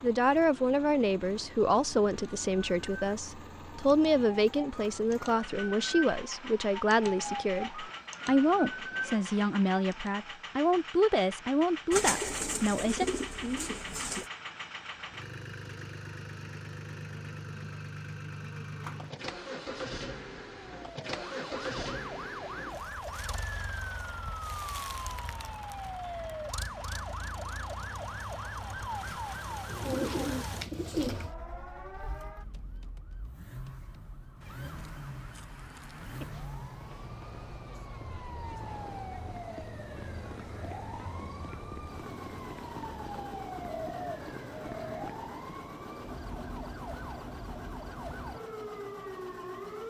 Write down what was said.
The daughter of one of our neighbors, who also went to the same church with us, told me of a vacant place in the cloth room where she was, which I gladly secured. "I won't," says young Amelia Pratt. "I won't do this. I won't do that." "No, is it?"